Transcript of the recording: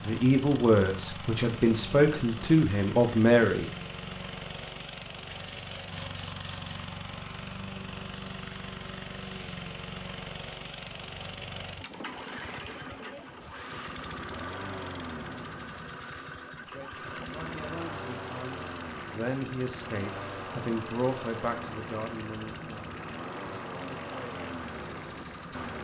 the evil words which had been spoken to him of Mary. Then he escaped, having brought her back to the garden in the Father.